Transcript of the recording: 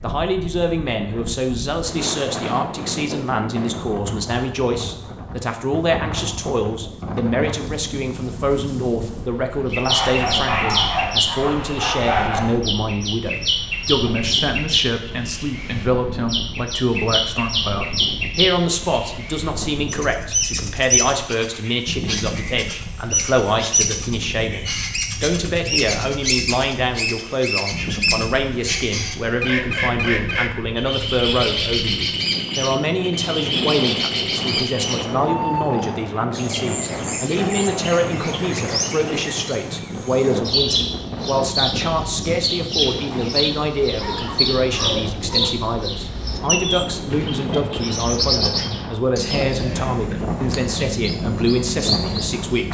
The highly deserving men who have so zealously searched the Arctic seas and lands in this cause must now rejoice that after all their anxious toils, the merit of rescuing from the frozen north the record of the last days of Franklin has fallen to the share of his noble-minded widow. Gilgamesh sat in the ship, and sleep enveloped him like to a black storm cloud. Here on the spot, it does not seem incorrect to compare the icebergs to mere chippings off its edge, and the floe ice to the thinnest shaving. Going to bed here only means lying down with your clothes on a reindeer skin, wherever you can find room, and pulling another fur robe over you. There are many intelligent whaling captains who possess much valuable knowledge of these lands and seas, and even in the terra incognita of Frobisher's Straits, whalers have wintered, whilst our charts scarcely afford even a vague idea of the configuration of these extensive islands. Eider ducks, loons and dovekies are abundant, as well as hares and ptarmigan, whose then set in and blew incessantly for 6 weeks.